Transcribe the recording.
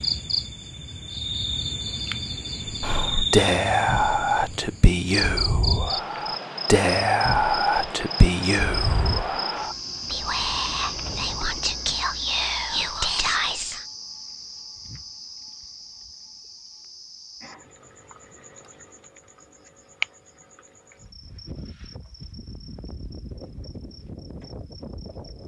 Dare to be you. Dare to be you. Beware, they want to kill you. You will die.